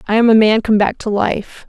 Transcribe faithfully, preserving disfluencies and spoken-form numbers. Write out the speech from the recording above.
I am a man come back to life.